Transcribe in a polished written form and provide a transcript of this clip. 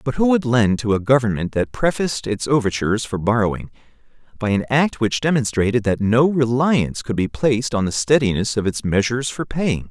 But who would lend to a government that prefaced its overtures for borrowing by an act which demonstrated that no reliance could be placed on the steadiness of its measures for paying?